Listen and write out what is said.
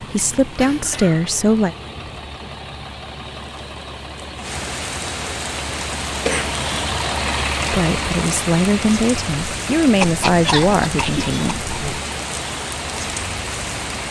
He slipped downstairs so lightly. Bright, but it was lighter than daytime. You remain the size you are, he continued.